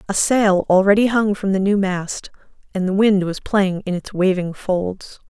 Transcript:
A sail already hung from the new mast, and the wind was playing in its waving folds.